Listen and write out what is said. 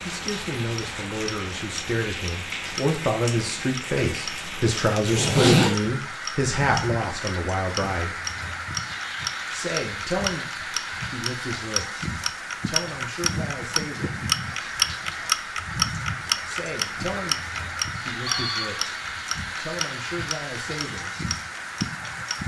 He scarcely noticed the loiterers who stared at him, or thought of his streaked face, his trousers split at the knee, his hat lost on the wild ride. Say, tell him, he licked his lips. Tell him I'm sure glad I saved him. Say, tell him, he licked his lips. Tell him I'm sure glad I saved him.